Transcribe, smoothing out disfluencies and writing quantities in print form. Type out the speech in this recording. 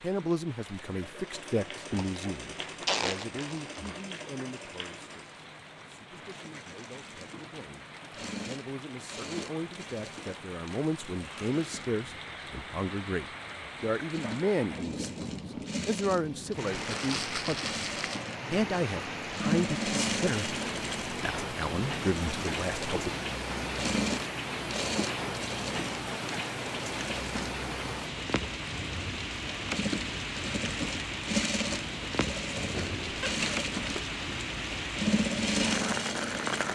Cannibalism has become a fixed fact in New Zealand, as it is in the TV and in the Torres Strait. Superstition is no doubt kept in the brain. Cannibalism is certainly owing to the fact that there are moments when game is scarce and hunger great. There are even man-eating seasons, as there are in civilized countries, countries. And I have time to consider, asked Alan, driven to the last public.